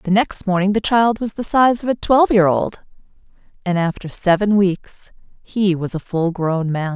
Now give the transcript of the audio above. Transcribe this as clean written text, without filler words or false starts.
The next morning the child was the size of a 12-year-old, and after 7 weeks he was a full-grown man.